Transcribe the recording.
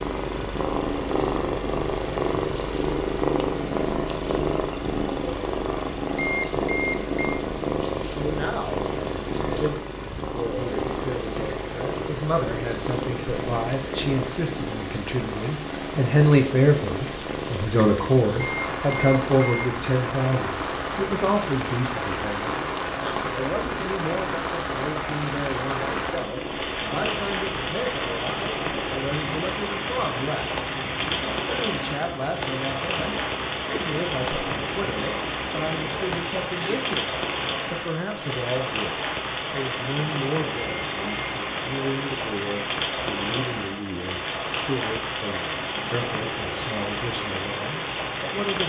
His mother had something to revive. She insisted on contributing, and Henley Fairford, of his own accord, had come forward with 10,000. It was awfully decent of Henley. Now, there wasn't any more breakfast waiting there one by itself. By the time Mr. Fairford arrived, there wasn't so much as a crumb left. Stirring chap last night, I said. Scares me if I put my foot in it, but I understood you kept him with you. But perhaps of all gifts, there is none more rare than securing the oar and leaving the wheel still going. Fairford for a small additional loan. But what of the